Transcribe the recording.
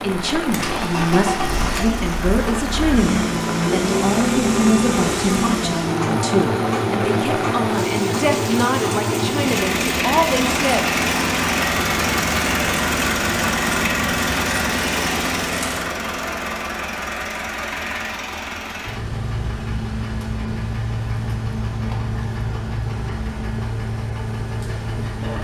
In China, you must the emperor is a Chinaman, and all the rumors about him are Chinaman too. And they kept on, and Death nodded like a Chinaman to all they said.